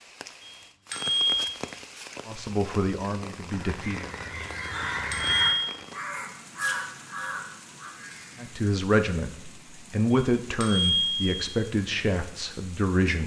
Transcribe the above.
Possible for the army to be defeated. Back to his regiment, and with it turn the expected shafts of derision.